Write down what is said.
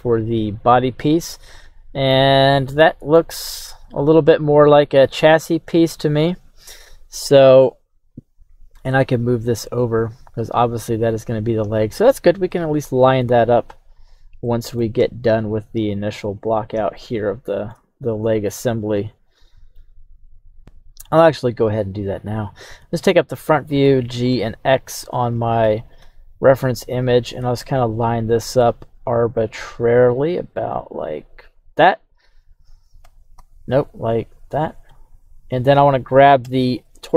for the body piece, and that looks a little bit more like a chassis piece to me. So, and I can move this over because obviously that is going to be the leg, so that's good. We can at least line that up once we get done with the initial block out here of the leg assembly. I'll actually go ahead and do that now. Let's take up the front view, G and X on my reference image, and I'll just kind of line this up arbitrarily about like that. Nope, like that. And then I want to grab the